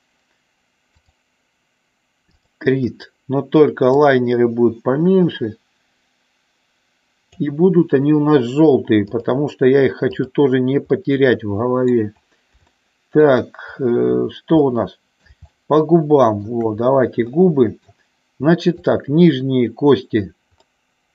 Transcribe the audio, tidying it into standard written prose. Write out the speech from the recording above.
Крит. Но только лайнеры будут поменьше. И будут они у нас желтые, потому что я их хочу тоже не потерять в голове. Так, что у нас? По губам. Вот, давайте губы. Значит так, нижние кости